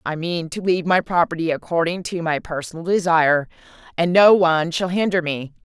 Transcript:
I mean to leave my property according to my personal desire, and no one shall hinder me.